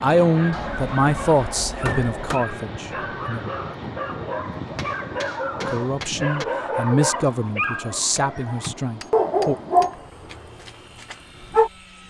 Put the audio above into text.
I own that my thoughts have been of Carthage, corruption and misgovernment which are sapping her strength.